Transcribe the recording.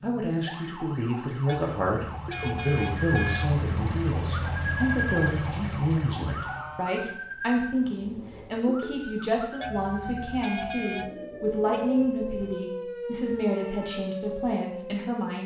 I would ask you to believe that he has a heart with very, very soft wheels, and that there are deep wounds in it. Right? I'm thinking, and we'll keep you just as long as we can, too. With lightning rapidity, Mrs. Meredith had changed their plans, in her mind,